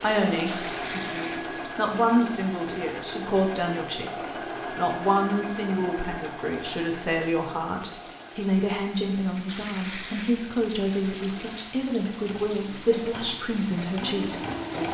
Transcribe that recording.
"Ione," he said, "not one single tear should course down your cheeks. Not one single pang of grief should assail your heart." He laid a hand gently on his arm, and his closed over it with such evident goodwill that it blushed crimson to her cheek.